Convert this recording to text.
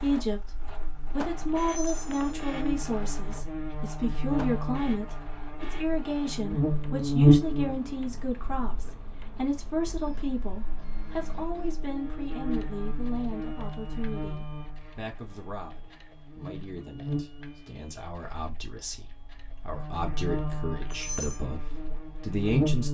Egypt, with its marvelous natural resources, its peculiar climate, its irrigation, which usually guarantees good crops, and its versatile people, has always been preeminently the land of opportunity. Back of the rod, mightier than it, stands our obduracy, our obdurate courage. But above, do the ancients